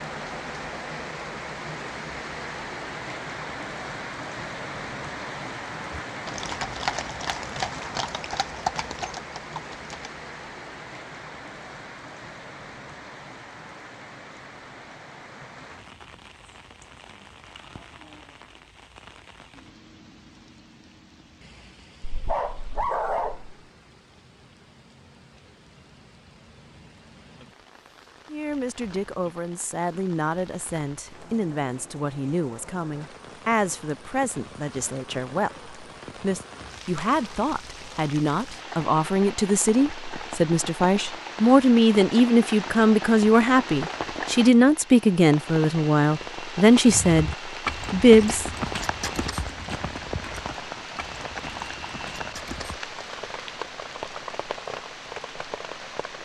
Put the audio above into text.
Here, Mr. Dick Overend sadly nodded assent in advance to what he knew was coming. As for the present legislature, well, you had thought, had you not, of offering it to the city? Said Mr. Fyshe. More to me than even if you'd come because you were happy. She did not speak again for a little while. Then she said, Bibbs,